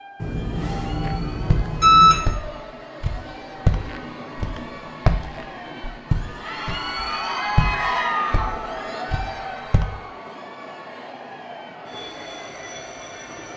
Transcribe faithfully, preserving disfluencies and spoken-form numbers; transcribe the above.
(no speech)